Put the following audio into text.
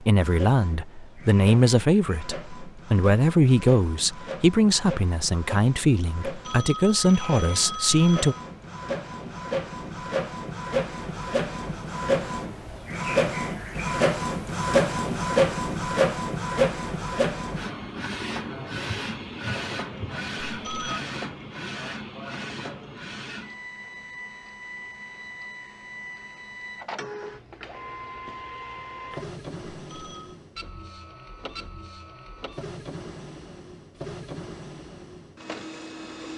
In every land, the name is a favorite, and wherever he goes, he brings happiness and kind feeling. Atticus and Horace seem to...